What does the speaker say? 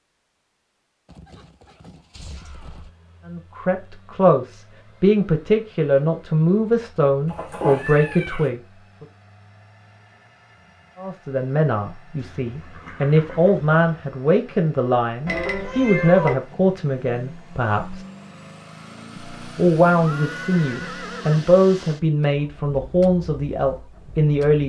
and crept close, being particular not to move a stone or break a twig. Faster than men are, you see, and if Old Man had wakened the lion, he would never have caught him again, perhaps. All wound with sinew, and bows have been made from the horns of the elk in the early